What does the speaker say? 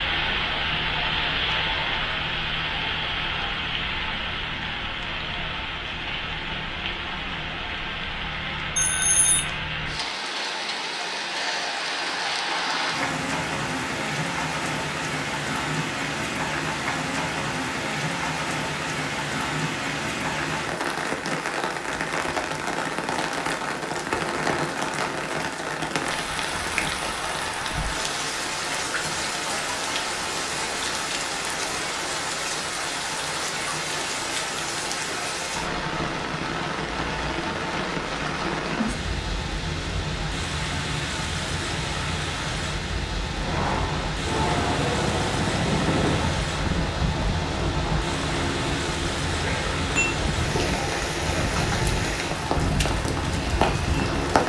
(no speech)